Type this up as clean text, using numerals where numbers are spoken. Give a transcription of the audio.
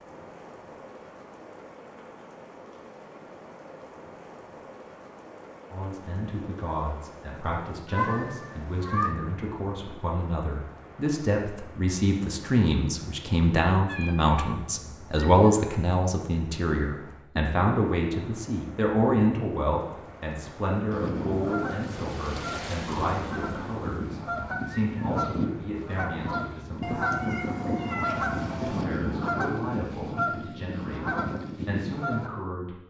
And to the gods, and practiced gentleness and wisdom in their intercourse with one another. This depth received the streams which came down from the mountains, as well as the canals of the interior, and found a way to the sea. Their oriental wealth and splendor of gold and silver and variety of colors seemed also to be at variance with the simplicity of the proportions which were reliable and degenerated, and soon incurred